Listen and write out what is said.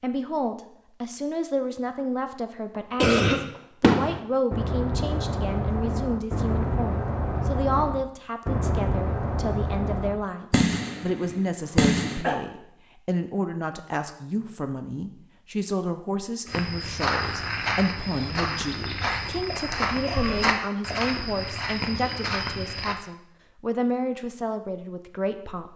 And behold, as soon as there was nothing left of her but ashes, the white roe became changed again and resumed his human form. So they all lived happily together till the end of their lives. But it was necessary to pay, and in order not to ask you for money, she sold her horses and her shawls, and pawned her jewelry. The king took the beautiful maiden on his own horse and conducted her to his castle, where the marriage was celebrated with great pomp.